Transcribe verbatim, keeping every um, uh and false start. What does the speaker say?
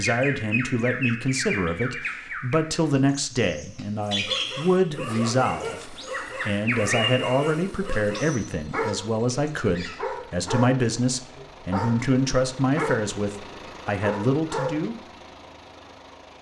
desired him to let me consider of it, but till the next day, and I would resolve. And as I had already prepared everything as well as I could, as to my business, and whom to entrust my affairs with, I had little to do